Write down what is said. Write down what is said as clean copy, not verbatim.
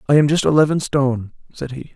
"I am just 11 stone," said he.